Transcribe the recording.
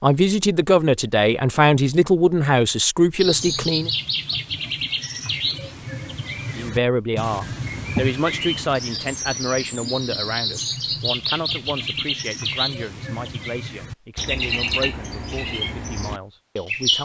I visited the governor today and found his little wooden house as scrupulously clean invariably are. There is much to excite intense admiration and wonder around us. One cannot at once appreciate the grandeur of this mighty glacier, extending unbroken for 40 or 50 miles.